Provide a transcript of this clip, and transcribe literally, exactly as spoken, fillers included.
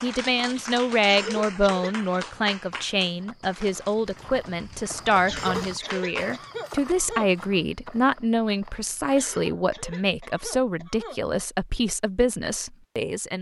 He demands no rag nor bone nor clank of chain of his old equipment to start on his career. To this I agreed, not knowing precisely what to make of so ridiculous a piece of business. And